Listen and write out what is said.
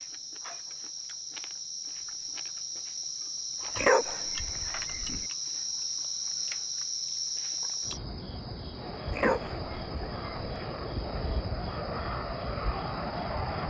(no speech)